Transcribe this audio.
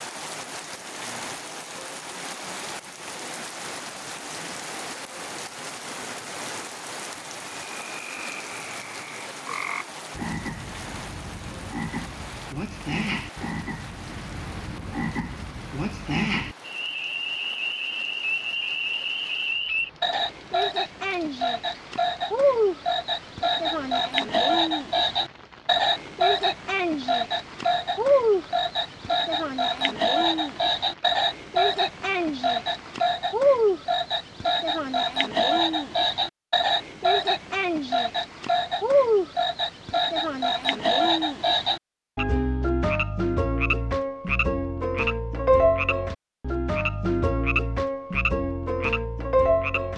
What's that? What's that? There's an engine. Ooh. There's an engine. There's an engine. Ooh. There's an engine. There's an engine. Ooh. There's an engine. There's an engine. Ooh. There's an engine.